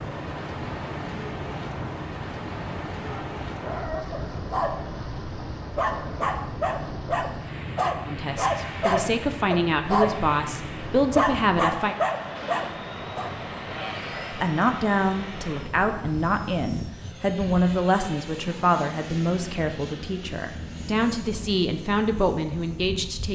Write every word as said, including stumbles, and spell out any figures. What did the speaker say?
Contest, for the sake of finding out who is boss, builds up a habit of fight. And not down, to look out and not in, had been one of the lessons which her father had been most careful to teach her. Down to the sea and found a boatman who engaged to take